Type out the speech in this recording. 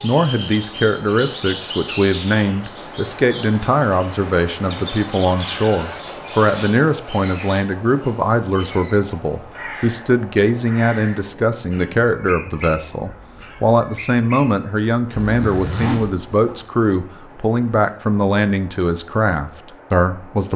Nor had these characteristics, which we have named, escaped entire observation of the people on shore, for at the nearest point of land a group of idlers were visible, who stood gazing at and discussing the character of the vessel, while at the same moment her young commander was seen with his boat's crew pulling back from the landing to his craft. "Sir," was the